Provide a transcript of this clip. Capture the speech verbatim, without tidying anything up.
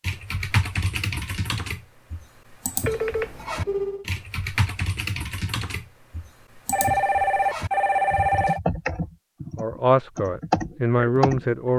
Or Oscott. In my rooms at Or